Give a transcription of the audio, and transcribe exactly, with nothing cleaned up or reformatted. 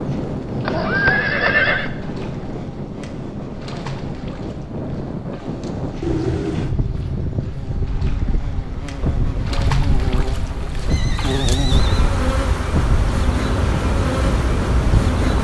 (no speech)